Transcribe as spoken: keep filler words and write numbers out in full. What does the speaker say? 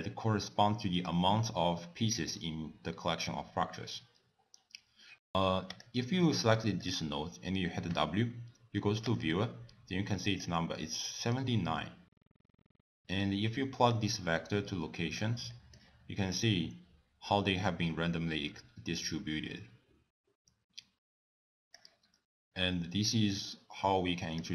it corresponds to the amount of pieces in the collection of fractals. Uh, if you select this node and you hit W, you go to viewer, then you can see its number is seventy-nine. And if you plug this vector to locations, you can see how they have been randomly distributed. And this is how we can introduce